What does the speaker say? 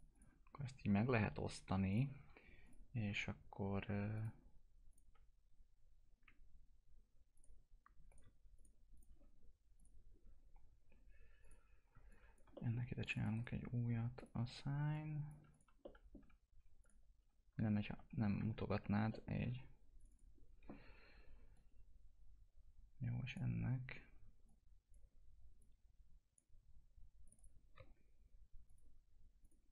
Ezt így meg lehet osztani, és akkor ennek ide csinálunk egy újat, assign. Nem mutogatnád egy. Jó, és ennek